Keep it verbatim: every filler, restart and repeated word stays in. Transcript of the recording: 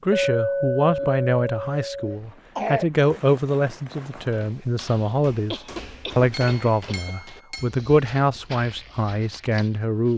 Grisha, who was by now at a high school, had to go over the lessons of the term in the summer holidays. Alexandrovna, with a good housewife's eye, scanned her room.